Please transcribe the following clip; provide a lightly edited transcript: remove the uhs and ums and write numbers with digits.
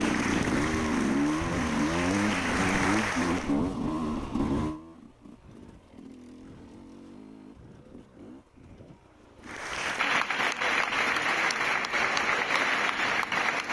(no speech)